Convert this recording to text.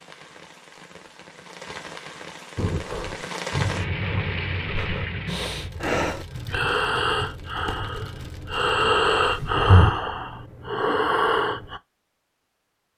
(no speech)